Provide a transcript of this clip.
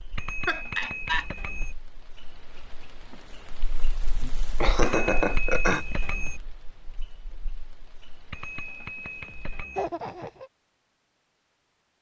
(no speech)